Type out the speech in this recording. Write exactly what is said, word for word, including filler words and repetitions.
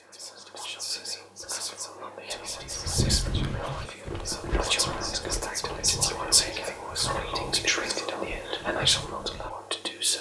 And I shall not allow him to do so.